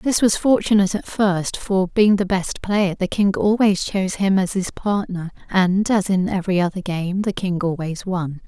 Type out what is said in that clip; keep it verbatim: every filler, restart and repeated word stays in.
This was fortunate at first, for being the best player, the king always chose him as his partner, and, as in every other game, the king always won.